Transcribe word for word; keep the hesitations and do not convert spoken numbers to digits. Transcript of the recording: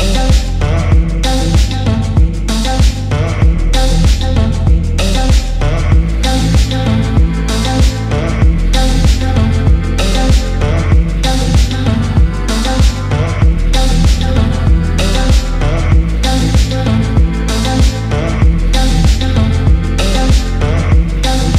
(no speech)